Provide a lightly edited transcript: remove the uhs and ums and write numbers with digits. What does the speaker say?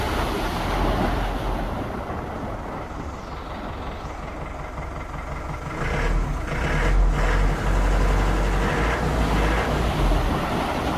(no speech)